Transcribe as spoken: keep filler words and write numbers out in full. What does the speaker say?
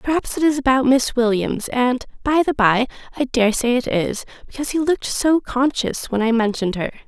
Perhaps it is about Miss Williams, and, by the by, I dare say it is, because he looked so conscious when I mentioned her.